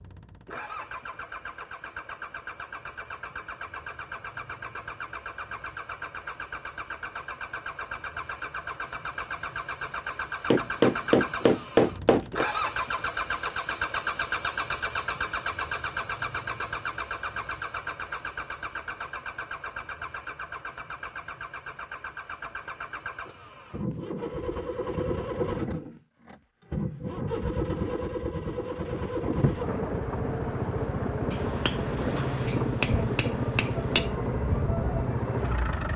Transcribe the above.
(no speech)